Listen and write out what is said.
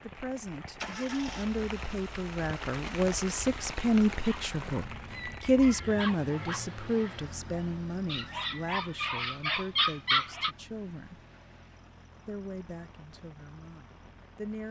The present, hidden under the paper wrapper, was a 6-penny picture book. Kitty's grandmother disapproved of spending money lavishly on birthday gifts to children. Their way back into Vermont. The